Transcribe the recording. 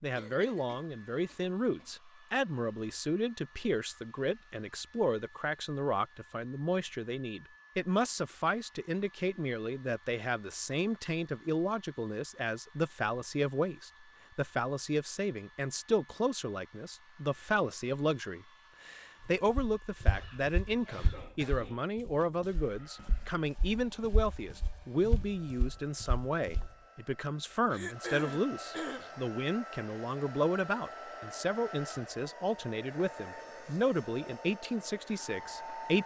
They have very long and very thin roots, admirably suited to pierce the grit and explore the cracks in the rock to find the moisture they need. It must suffice to indicate merely that they have the same taint of illogicalness as the fallacy of waste, the fallacy of saving, and still closer likeness, the fallacy of luxury. They overlook the fact that an income, either of money or of other goods, coming even to the wealthiest, will be used in some way. It becomes firm instead of loose. The wind can no longer blow it about, and several instances alternated with them, notably in 1866,